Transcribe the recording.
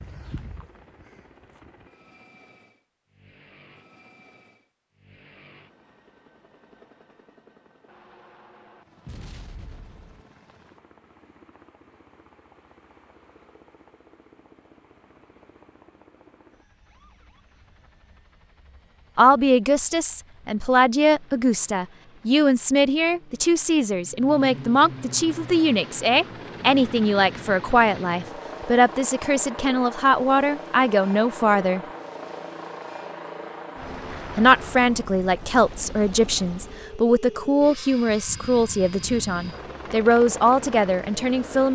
I'll be Augustus, and Pelagia Augusta. You and Smid here, the two Caesars, and we'll make the monk the chief of the eunuchs, eh? Anything you like for a quiet life, but up this accursed kennel of hot water, I go no farther. And not frantically like Celts or Egyptians, but with the cool, humorous cruelty of the Teuton. They rose all together, and turning Philammon